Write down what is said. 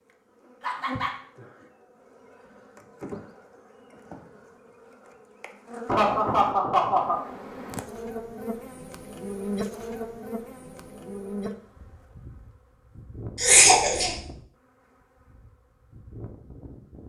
(no speech)